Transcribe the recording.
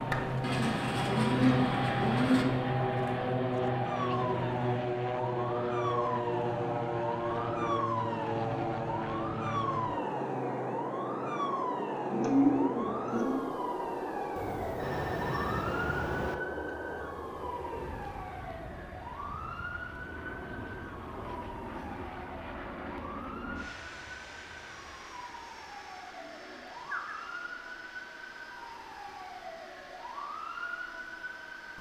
(no speech)